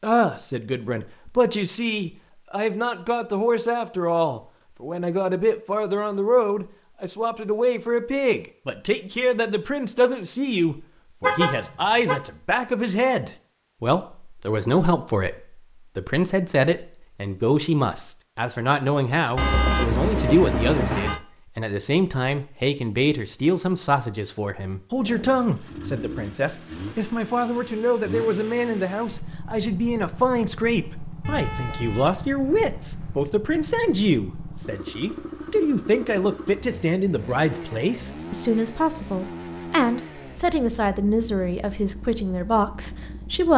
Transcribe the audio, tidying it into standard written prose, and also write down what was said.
"Ah!" said Gudbrand, "but you see I have not got the horse after all, for when I got a bit farther on the road I swopped it away for a pig. But take care that the Prince doesn't see you, for he has eyes at the back of his head." Well, there was no help for it. The Prince had said it, and go she must. As for not knowing how, she was only to do what the others did, and at the same time Hagen bade her steal some sausages for him. "Hold your tongue," said the Princess. "If my father were to know that there was a man in the house, I should be in a fine scrape." "I think you've lost your wits, both the Prince and you," said she. "Do you think I look fit to stand in the bride's place?" As soon as possible, and setting aside the misery of his quitting their box, she was